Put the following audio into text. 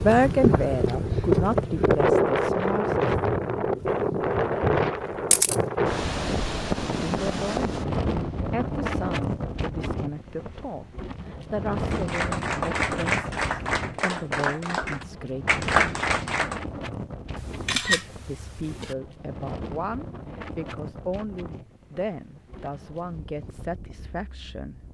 Bergenvera could not replace the solar system. At the sun, disconnected talk, there are several expressions from the volume and scraping. Put these people above one, because only then does one get satisfaction